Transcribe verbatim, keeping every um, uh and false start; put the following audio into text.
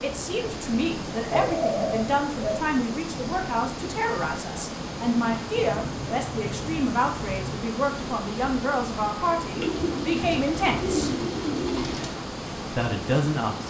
It seemed to me that everything had been done from the time we reached the workhouse to terrorize us, and my fear lest the extreme of outrage would be worked upon the young girls of our party became intense. About a dozen officers